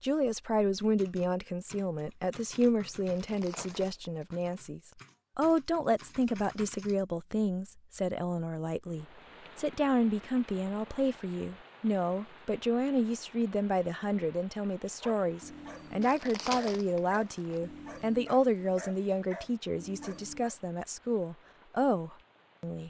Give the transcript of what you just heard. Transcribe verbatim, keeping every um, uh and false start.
Julia's pride was wounded beyond concealment at this humorously intended suggestion of Nancy's. "Oh, don't let's think about disagreeable things," said Eleanor lightly. "Sit down and be comfy and I'll play for you." "No, but Joanna used to read them by the hundred and tell me the stories, and I've heard Father read aloud to you, and the older girls and the younger teachers used to discuss them at school." "Oh."